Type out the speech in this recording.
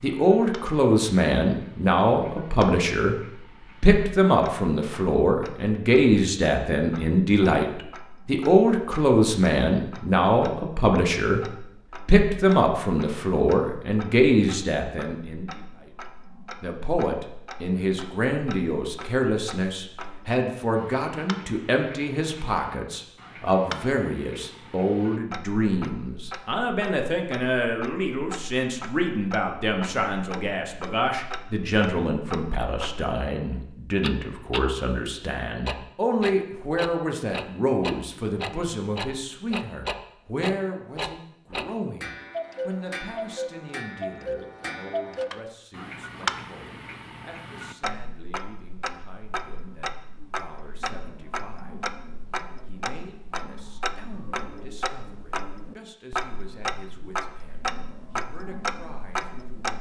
The old clothes man, now a publisher, picked them up from the floor and gazed at them in delight. The old clothes man, now a publisher, picked them up from the floor and gazed at them in delight. The poet, in his grandiose carelessness, had forgotten to empty his pockets of various old dreams. I've been thinking a little since reading about them signs of gas, b'gosh. The gentleman from Palestine didn't, of course, understand. Only where was that rose for the bosom of his sweetheart? Where was it growing when the Palestinian dealer in old dress suits went home after sadly leaving behind him that $1.75? He made an astounding discovery. Just as he was at his wit's end, he heard a cry